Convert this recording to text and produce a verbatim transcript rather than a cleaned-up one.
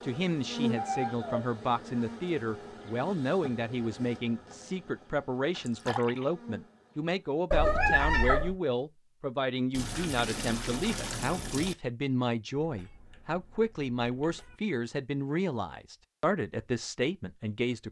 To him, she had signaled from her box in the theater, well knowing that he was making secret preparations for her elopement. You may go about the town where you will, providing you do not attempt to leave it. How brief had been my joy. How quickly my worst fears had been realized. I started at this statement and gazed